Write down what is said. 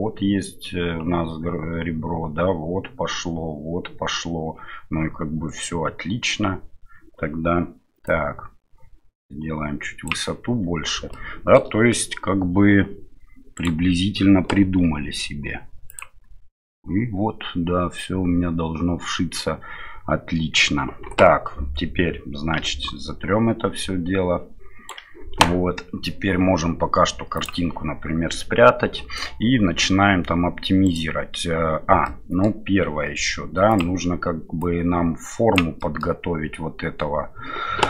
Вот есть у нас ребро, да, вот пошло. Ну и как бы все отлично. Тогда так, сделаем чуть высоту больше. Да, то есть как бы приблизительно придумали себе. И вот, да, все у меня должно вшиться отлично. Так, теперь, значит, затрем это все дело. Вот, теперь можем пока что картинку, например, спрятать и начинаем там оптимизировать. Ну, первое еще, да, нужно как бы нам форму подготовить вот этого